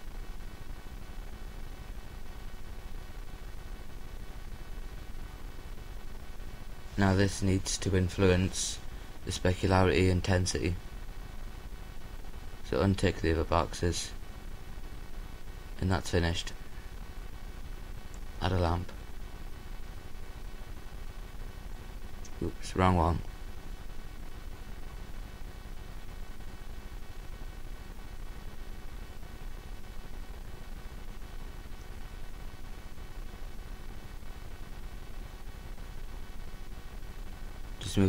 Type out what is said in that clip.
Now this needs to influence the specularity intensity. So untick the other boxes, and that's finished. Add a lamp. Oops, wrong one.